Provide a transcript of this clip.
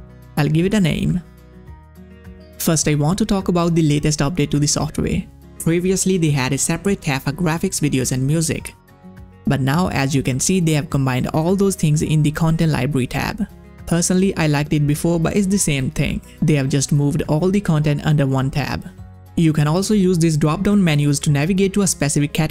I'll give it a name. First, I want to talk about the latest update to the software. Previously, they had a separate tab for graphics, videos and music. But now, as you can see, they have combined all those things in the content library tab. Personally, I liked it before, but it's the same thing. They have just moved all the content under one tab. You can also use these drop-down menus to navigate to a specific category